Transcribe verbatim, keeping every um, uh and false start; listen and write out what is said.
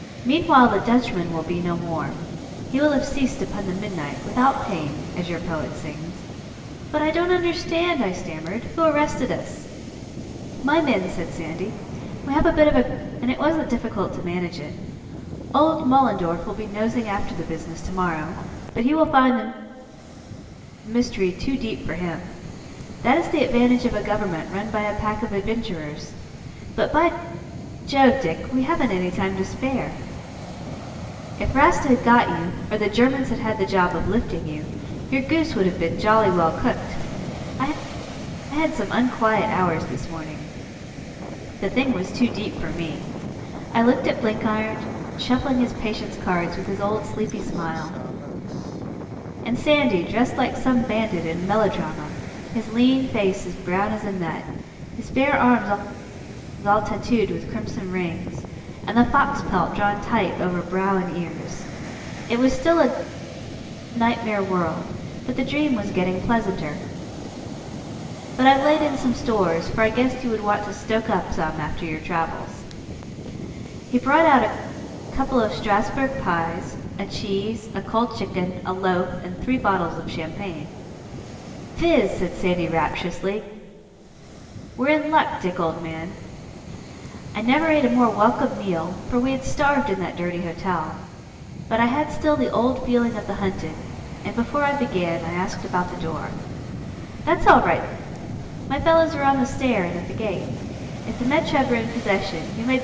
Meanwhile the Dutchman will be no more. He will have ceased upon the midnight, without pain, as your poet sings. But I don't understand, I stammered. Who arrested us? My men, said Sandy. We have a bit of a... and it wasn't difficult to manage it. Old Mullendorf will be nosing after the business tomorrow, but he will find the mystery too deep for him. That is the advantage of a government run by a pack of adventurers. But by Jove, Dick, we haven't any time to spare. If Rasta had got you, or the Germans had had the job of lifting you, your goose would have been jolly well cooked. I, I had some unquiet hours this morning. The thing was too deep for me. I looked at Blenkiron, shuffling his patience cards with his old sleepy smile. And Sandy, dressed like some bandit in melodrama, his lean face as brown as a nut, his bare arms all, all tattooed with crimson rings, and the fox pelt drawn tight over brow and ears. It was still a nightmare world, but the dream was getting pleasanter. But I've laid in some stores, for I guessed you would want to stoke up some after your travels. He brought out a couple of Strasbourg pies, a cheese, a cold chicken, a loaf, and three bottles of champagne. Fizz, said Sandy rapturously. We're in luck, Dick, old man. I never ate a more welcome meal, for we had starved in that dirty hotel. But I had still the old feeling of the hunted, and before I began, I asked about the door. That's all right. My fellows are on the stair and at the gate. If the Mets are in possession, you may